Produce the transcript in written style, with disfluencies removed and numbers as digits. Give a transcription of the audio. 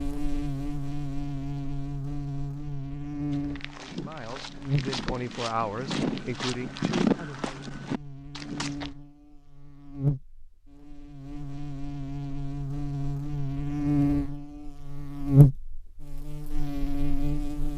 miles within 24 hours, including 200.